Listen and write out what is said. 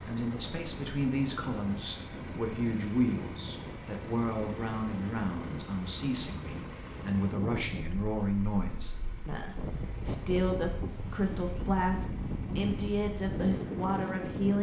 and in the space between these columns were huge wheels that whirled round and round unceasingly and with a rushing and roaring noise. Still the crystal flask, empty it of the water of healing.